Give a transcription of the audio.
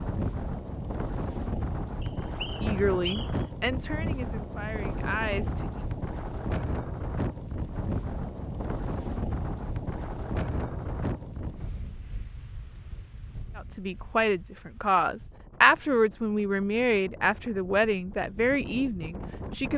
eagerly, and turning his inquiring eyes to out to be quite a different cause. Afterwards, when we were married, after the wedding, that very evening, she